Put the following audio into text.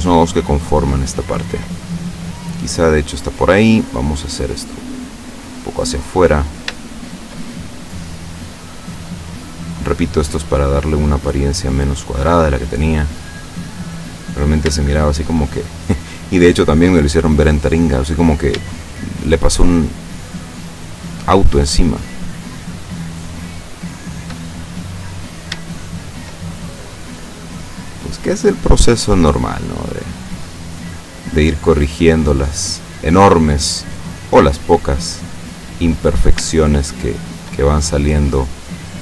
Son los que conforman esta parte. Quizá de hecho está por ahí. Vamos a hacer esto un poco hacia afuera. Repito, esto es para darle una apariencia menos cuadrada de la que tenía. Realmente se miraba así como que... y de hecho también me lo hicieron ver en Taringa, así como que le pasó un auto encima. Pues que es el proceso normal, ¿no? De ir corrigiendo las enormes o las pocas imperfecciones que van saliendo